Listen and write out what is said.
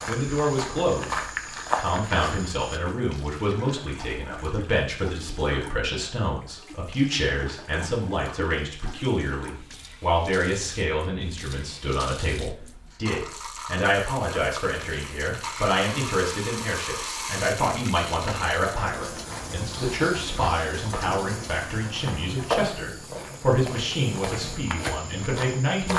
When the door was closed, Tom found himself in a room which was mostly taken up with a bench for the display of precious stones, a few chairs, and some lights arranged peculiarly, while various scales and instruments stood on a table. And I apologize for entering here, but I am interested in airships, and I thought you might want to hire a pilot. Hence the church spires and towering factory chimneys of Chester, for his machine was a speedy one and could make 90